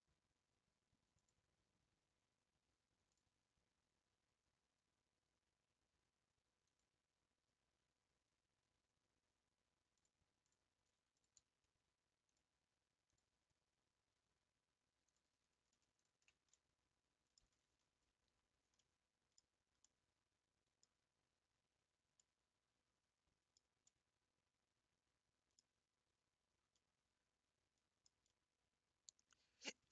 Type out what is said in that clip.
(no speech)